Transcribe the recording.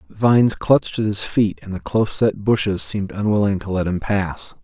Vines clutched at his feet, and the close-set bushes seemed unwilling to let him pass.